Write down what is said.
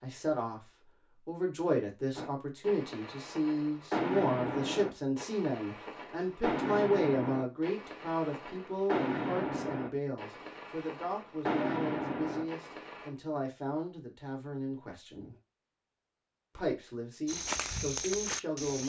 I set off, overjoyed at this opportunity to see some more of the ships and seamen, and picked my way among a great crowd of people and carts and bales, for the dock was now at its busiest, until I found the tavern in question. Pipes, Livesey, so things shall go